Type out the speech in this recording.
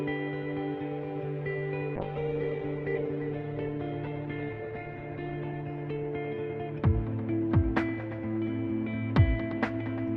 (no speech)